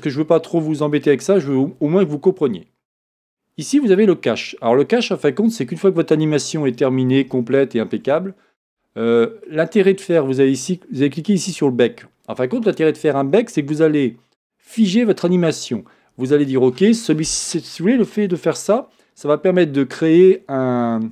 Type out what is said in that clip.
que je ne veux pas trop vous embêter avec ça, je veux au moins que vous compreniez. Ici, vous avez le cache. Alors le cache, en fin de compte, c'est qu'une fois que votre animation est terminée, complète et impeccable, l'intérêt de faire, vous avez cliqué ici sur le bec. En fin de compte, l'intérêt de faire un bec, c'est que vous allez figer votre animation. Vous allez dire, ok, celui-ci, le fait de faire ça, ça va permettre de créer un